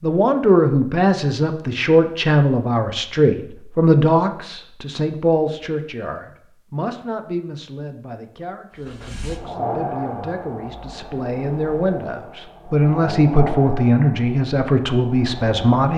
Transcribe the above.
The wanderer who passes up the short channel of our street, from the docks to St. Paul's churchyard, must not be misled by the character of the books the bibliothecaries display in their windows. But unless he put forth the energy, his efforts will be spasmodic